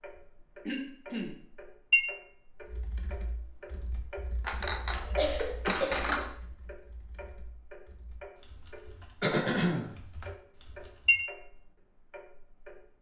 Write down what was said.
(no speech)